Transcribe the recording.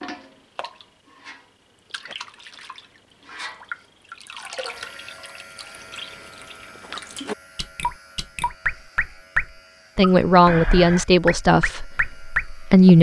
Thing went wrong with the unstable stuff, and you know.